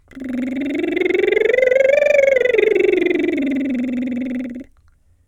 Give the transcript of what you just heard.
(no speech)